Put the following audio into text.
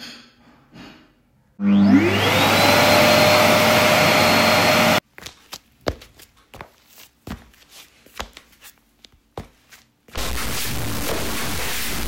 (no speech)